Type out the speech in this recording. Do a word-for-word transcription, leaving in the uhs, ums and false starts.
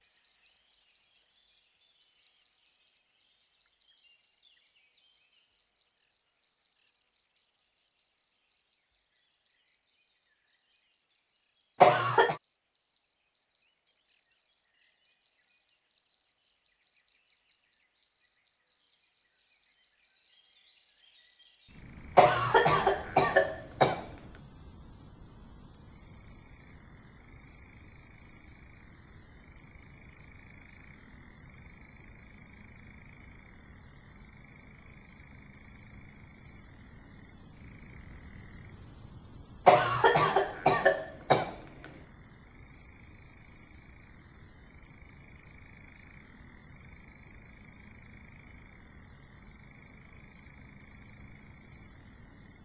(no speech)